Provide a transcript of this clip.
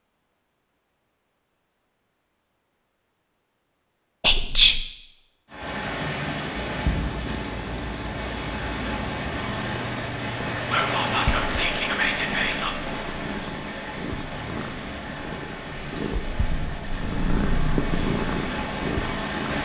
(no speech)